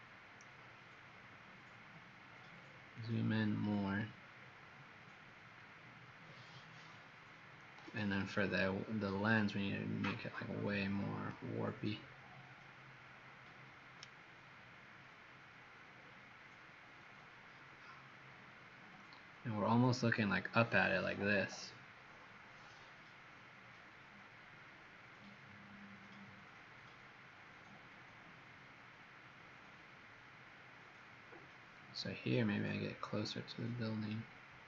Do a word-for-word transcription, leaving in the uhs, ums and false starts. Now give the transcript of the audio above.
Zoom in more. And then for the, the lens, we need to make it like way more warpy. And we're almost looking like up at it like this. So here maybe I get closer to the building.